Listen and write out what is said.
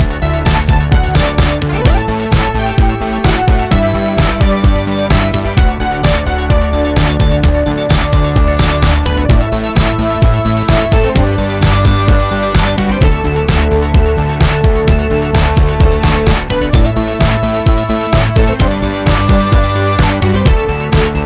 (no speech)